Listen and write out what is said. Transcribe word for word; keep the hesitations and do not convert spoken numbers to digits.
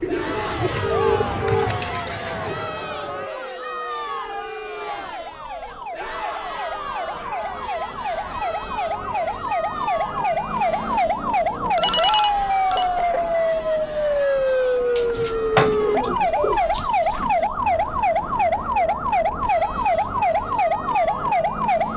(no speech)